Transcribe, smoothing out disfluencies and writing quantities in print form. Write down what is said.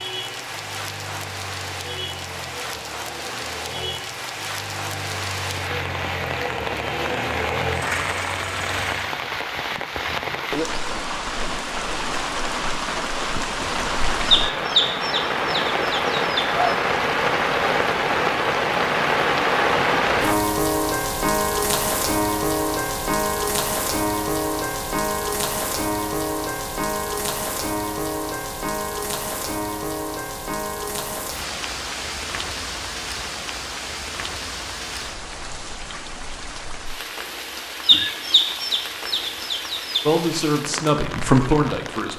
Well-deserved snubbing from Thorndyke for his